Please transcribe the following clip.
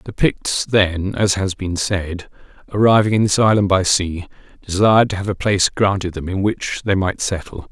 The Picts then, as has been said, arriving in this island by sea, desired to have a place granted them in which they might settle.